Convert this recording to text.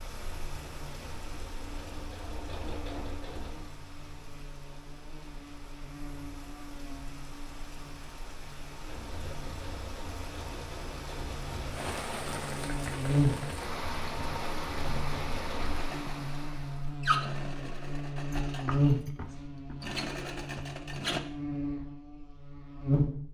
(no speech)